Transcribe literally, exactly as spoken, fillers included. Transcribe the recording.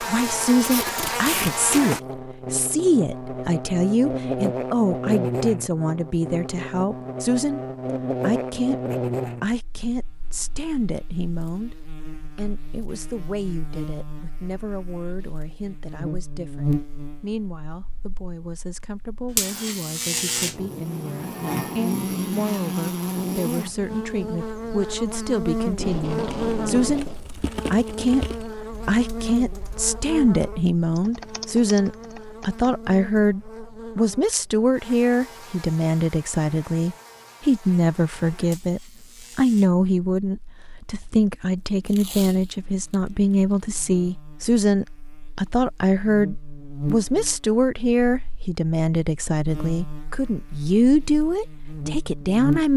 Why, Susan, I could see it. See it, I tell you. And oh, I did so want to be there to help. Susan, I can't, I can't stand it, he moaned. And it was the way you did it, with never a word or a hint that I was different. Meanwhile, the boy was as comfortable where he was as he could be anywhere. And, moreover, there were certain treatment which should still be continued. Susan, I can't, I can't stand it, he moaned. Susan, I thought I heard... Was Miss Stewart here? He demanded excitedly. He'd never forgive it. I know he wouldn't. To think I'd taken advantage of his not being able to see. Susan, I thought I heard... Was Miss Stewart here? He demanded excitedly. Couldn't you do it? Take it down, I